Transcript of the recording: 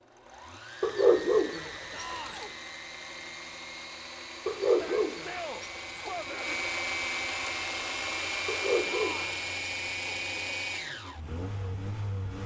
(no speech)